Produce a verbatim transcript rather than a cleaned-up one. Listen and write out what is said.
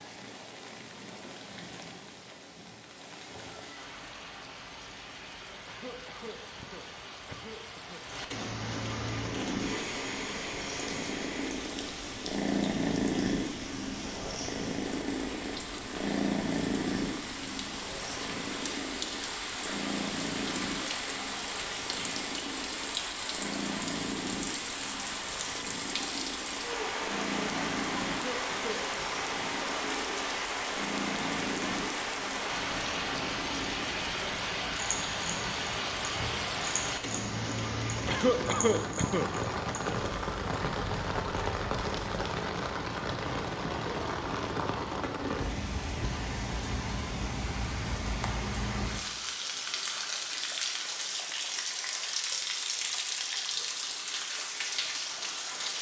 (no speech)